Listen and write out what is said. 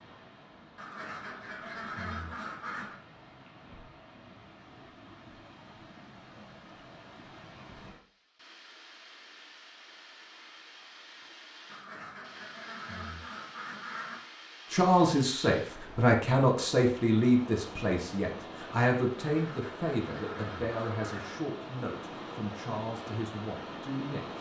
Charles is safe, but I cannot safely leave this place yet. I have obtained the favour that the bearer has a short note from Charles to his wife, due next.